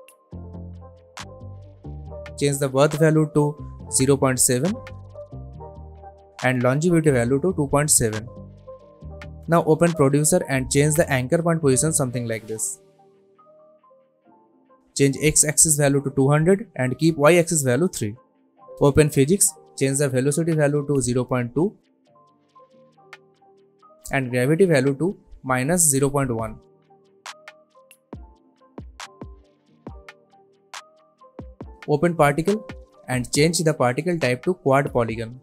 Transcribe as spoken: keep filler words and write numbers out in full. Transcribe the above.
Change the birth value to zero point seven and longevity value to two point seven. Now open producer and change the anchor point position something like this. Change x-axis value to two hundred and keep y-axis value three. Open physics, change the velocity value to zero point two and gravity value to minus zero point one. Open particle and change the particle type to quad polygon.